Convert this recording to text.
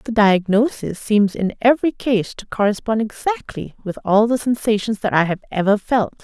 The diagnosis seems in every case to correspond exactly with all the sensations that I have ever felt.